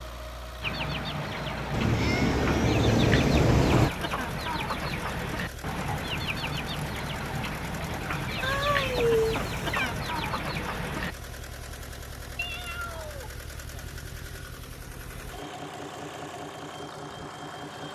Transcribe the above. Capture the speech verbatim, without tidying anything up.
(no speech)